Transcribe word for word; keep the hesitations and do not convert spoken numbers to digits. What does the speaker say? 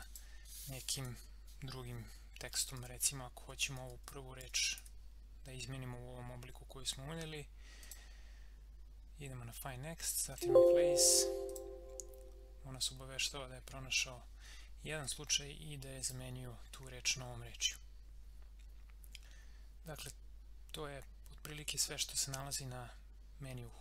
nekim drugim tekstom. Recimo ako hoćemo ovu prvu reč da izmenimo u ovom obliku koju smo unijeli, idemo na Find Next, zatim na Place, on nas obaveštava da je pronašao jedan slučaj i da je zamenio tu reč novom rečju. Dakle, to je otprilike sve što se nalazi na meniju